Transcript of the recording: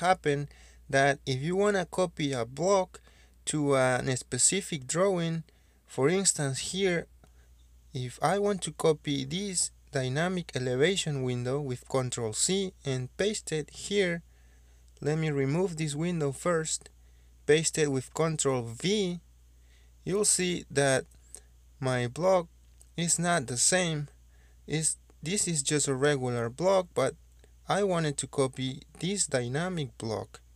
happen that if you want to copy a block to a specific drawing, for instance here, if I want to copy this dynamic elevation window with Ctrl C and paste it here, let me remove this window first, paste it with Ctrl V, you'll see that my block is not the same. This is just a regular block, but I wanted to copy this dynamic block.